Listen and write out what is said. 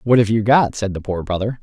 "What have you got?" said the poor brother.